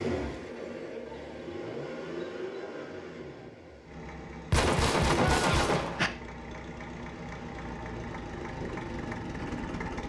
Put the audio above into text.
(no speech)